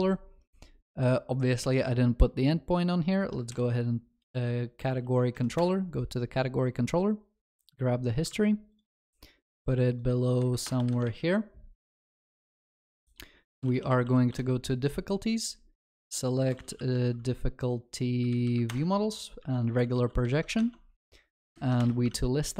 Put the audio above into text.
Obviously I didn't put the endpoint on here. Let's go ahead and category controller, go to the category controller, grab the history, put it below somewhere here. We are going to go to difficulties, select difficulty view models and regular projection, and we to list